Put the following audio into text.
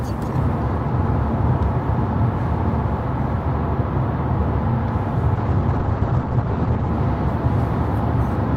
(no speech)